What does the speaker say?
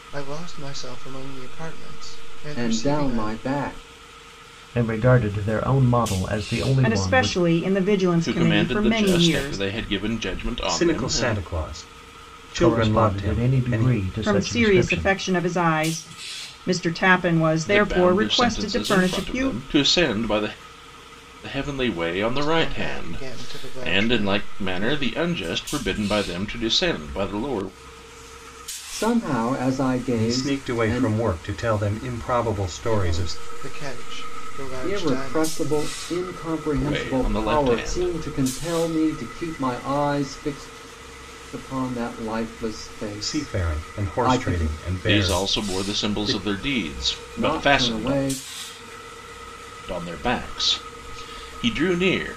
I lost myself among the apartments, and down my back, and regarded their own model as the only one, and especially in the Vigilance Committee for many years. They had given judgment on cynical Santa Claus. Children loved him in any degree to from serious affection of his eyes. Mr. Tappan was therefore requested to furnish a few to ascend by the heavenly way on the right hand, and in like manner the unjust forbidden by them to descend by the lower. Somehow, as I gazed, he sneaked away from work to tell them improbable stories of the catch. The irrepressible, incomprehensible power seemed to compel me to keep my eyes fixed upon that lifeless face. Seafaring and horse trading and bears. These also bore the symbols of their deeds, but fastened on their backs. He drew near,